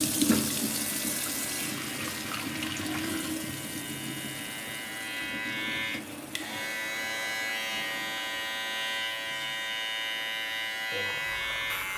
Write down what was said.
(no speech)